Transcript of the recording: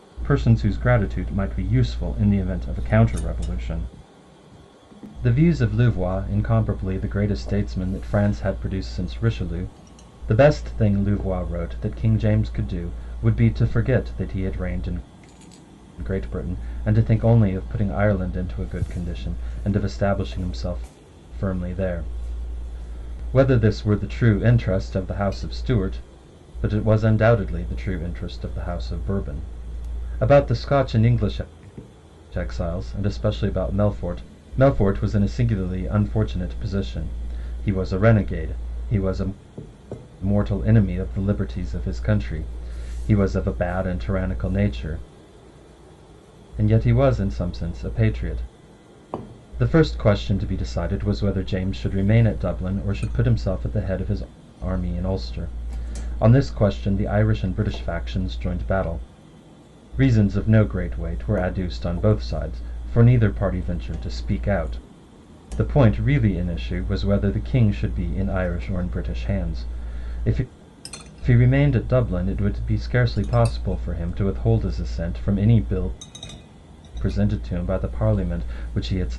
persons whose gratitude might be useful in the event of a counter-revolution. The views of Louvois, incomparably the greatest statesman that France had produced since Richelieu, the best thing, Louvois wrote, that King James could do would be to forget that he had reigned in Great Britain, and to think only of putting Ireland into a good condition, and of establishing himself firmly there. Whether this were the true interest of the House of Stuart, but it was undoubtedly the true interest of the House of Bourbon. About the Scotch and English exiles, and especially about Melfort, Melfort was in a singularly unfortunate position. He was a renegade. He was a mortal enemy of the liberties of his country. He was of a bad and tyrannical nature. And yet he was, in some sense, a patriot. The first question to be decided was whether James should remain at Dublin or should put himself at the head of his army in Ulster. On this question the Irish and British factions joined battle. Reasons of no great weight were adduced on both sides, for neither party ventured to speak out. The point really in issue was whether the king should be in Irish or in British hands. If he remained at Dublin, it would be scarcely possible for him to withhold his assent from any bill presented to him by the Parliament which he had